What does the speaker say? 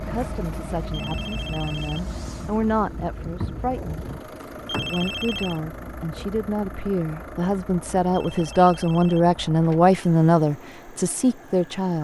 accustomed to such an absence now and then, and were not, at first, frightened. When it grew dark, and she did not appear, the husband set out with his dogs in one direction and the wife in another, to seek their child.